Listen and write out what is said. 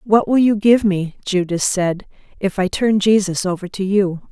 "What will you give me," Judas said, "if I turn Jesus over to you?"